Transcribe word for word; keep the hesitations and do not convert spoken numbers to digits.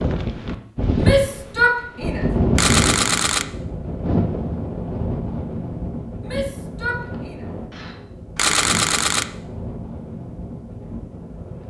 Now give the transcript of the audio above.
Mister Penis. Mister Penis.